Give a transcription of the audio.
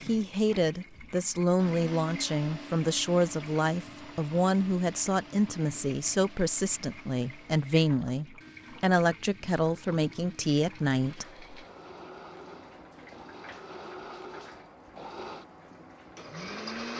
He hated this lonely launching from the shores of life of one who had sought intimacy so persistently and vainly, an electric kettle for making tea at night,